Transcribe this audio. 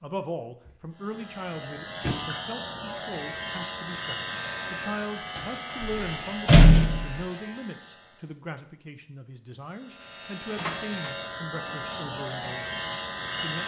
Above all, from early childhood, the self-control has to be studied. The child has to learn from the parents to know the limits to the gratification of his desires and to abstain from reckless overindulgence.